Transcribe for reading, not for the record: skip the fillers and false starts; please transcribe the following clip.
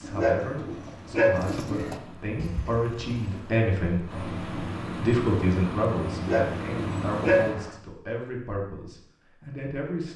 However, zoologically, pain or achieve anything, difficulties and troubles that are opposed to every purpose, and at every